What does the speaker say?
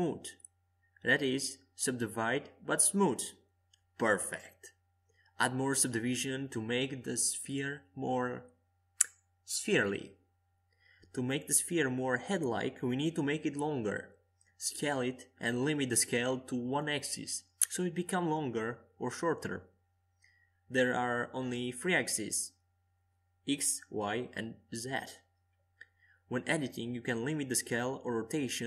smooth. That is, subdivide but smooth. Perfect. Add more subdivision to make the sphere more spherely. To make the sphere more head-like, we need to make it longer. Scale it and limit the scale to one axis, so it becomes longer or shorter. There are only 3 axes, X, Y and Z. When editing, you can limit the scale or rotation